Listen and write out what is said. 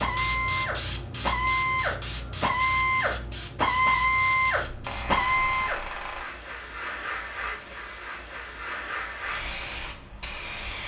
(no speech)